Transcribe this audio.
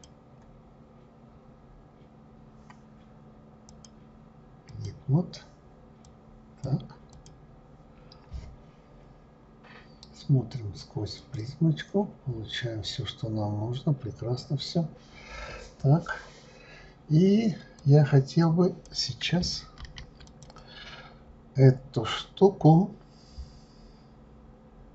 Вот так. Смотрим сквозь призмочку, получаем все, что нам нужно, прекрасно все. Так, и я хотел бы сейчас эту штуку